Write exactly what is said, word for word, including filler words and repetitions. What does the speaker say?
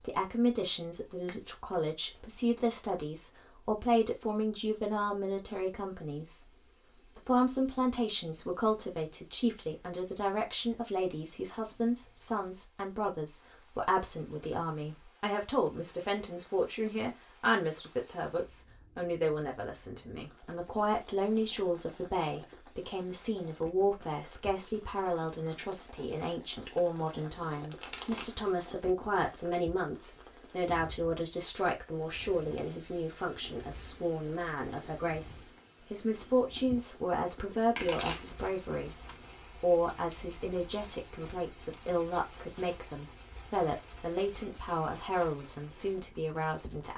The academicians at the little college pursued their studies, or played at forming juvenile military companies. The farms and plantations were cultivated chiefly under the direction of ladies whose husbands, sons, and brothers were absent with the army. "I have told Mister Fenton's fortune here, and Mister Fitzherbert's, only they will never listen to me." And the quiet, lonely shores of the bay became the scene of a warfare scarcely paralleled in atrocity in ancient or modern times. Mister Thomas had been quiet for many months, no doubt in order to strike the more surely in his new function as sworn man of her Grace. His misfortunes were as proverbial as his bravery, or as his energetic complaints of ill luck could make them. Developed a latent power of heroism soon to be aroused into